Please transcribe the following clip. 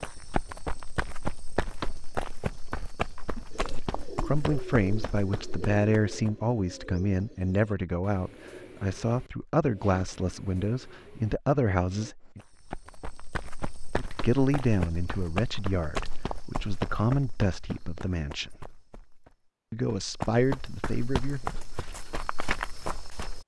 Crumbling frames by which the bad air seemed always to come in and never to go out, I saw through other glassless windows into other houses, giddily down into a wretched yard, which was the common dust heap of the mansion. You go aspired to the favor of your